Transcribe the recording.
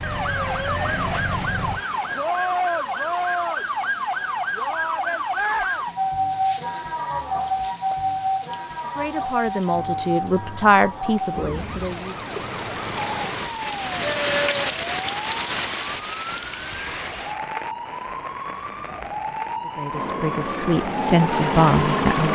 The greater part of the multitude retired peaceably to their usual. Laid a sprig of sweet, scented balm that was